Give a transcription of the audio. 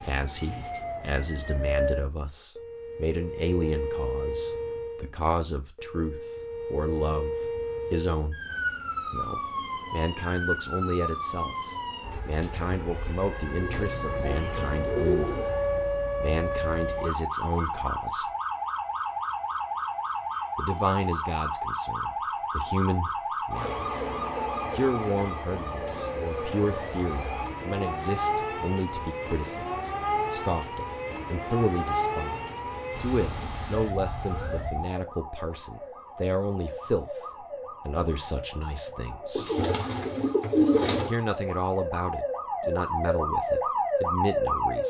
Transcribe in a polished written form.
Has he, as is demanded of us, made an alien cause, the cause of truth or love, his own? No. Mankind looks only at itself. Mankind will promote the interests of mankind only. Mankind is its own cause. The divine is God's concern, the human, man's. Pure warm hurdles or pure theory men exist only to be criticized, scoffed at, and thoroughly despised. To it, no less than to the fanatical parson, they are only filth and other such nice things. Hear nothing at all about it, do not meddle with it, admit no reason.